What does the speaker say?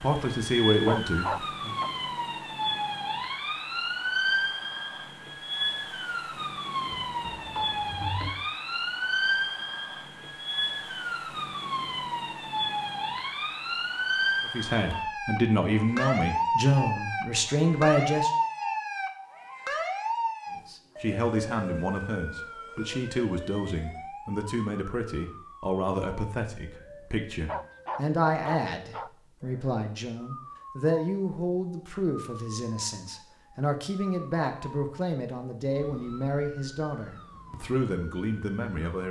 Hard to see where it went to. Off his head and did not even know me. Joan, restrained by a gesture. She held his hand in one of hers, but she too was dozing, and the two made a pretty, or rather a pathetic, picture. And I add, replied Joan, that you hold the proof of his innocence, and are keeping it back to proclaim it on the day when you marry his daughter. Through them gleamed the memory of their